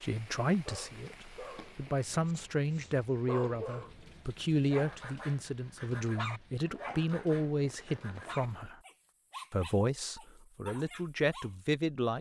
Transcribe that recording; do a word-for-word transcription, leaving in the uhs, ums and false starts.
Jane tried to see it, but by some strange devilry or other, peculiar to the incidents of a dream, it had been always hidden from her. Her voice, for a little jet of vivid light,